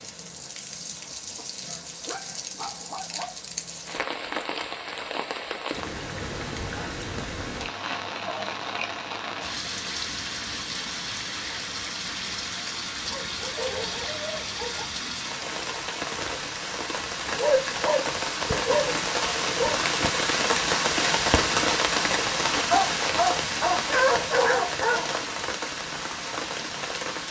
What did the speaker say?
(no speech)